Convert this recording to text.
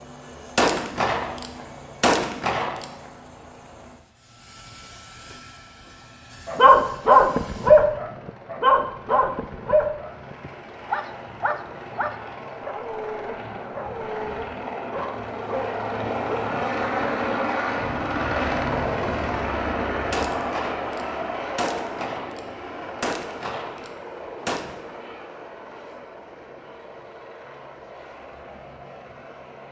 (no speech)